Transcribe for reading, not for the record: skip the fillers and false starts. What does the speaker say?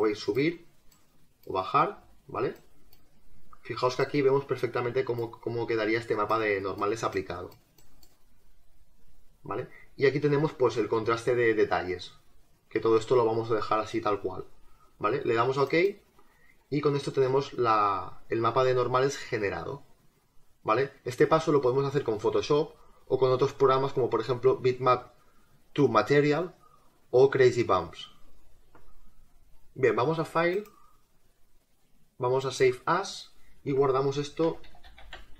Podéis subir o bajar, ¿vale? Fijaos que aquí vemos perfectamente cómo quedaría este mapa de normales aplicado, ¿vale? Y aquí tenemos pues el contraste de detalles, que todo esto lo vamos a dejar así tal cual, ¿vale? Le damos a OK y con esto tenemos el mapa de normales generado, ¿vale? Este paso lo podemos hacer con Photoshop o con otros programas como por ejemplo Bitmap to Material o Crazy Bumps. Bien, vamos a File, vamos a Save As y guardamos esto